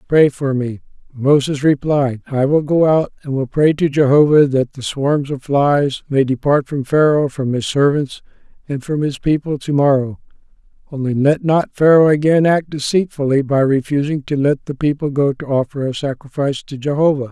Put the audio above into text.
Pray for me." Moses replied, "I will go out and will pray to Jehovah that the swarms of flies may depart from Pharaoh, from his servants, and from his people tomorrow. Only let not Pharaoh again act deceitfully by refusing to let the people go to offer a sacrifice to Jehovah."